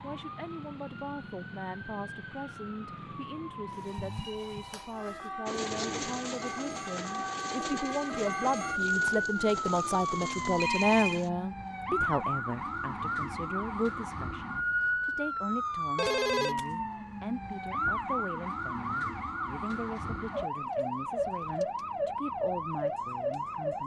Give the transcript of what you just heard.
Why should anyone but Barthorpe man, past or present, be interested in that story so far as to carry any kind of it with them? If people want to have blood feuds, let them take them outside the metropolitan area. It, however, after considerable discussion, to take only Tom, Mary, and Peter of the Wayland family, leaving the rest of the children and Mrs. Wayland to keep old Mike Wayland company.